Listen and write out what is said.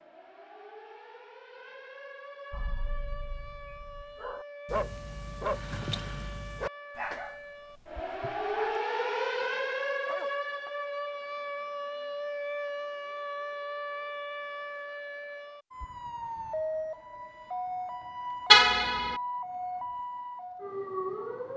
(no speech)